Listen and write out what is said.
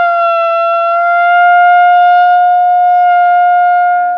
(no speech)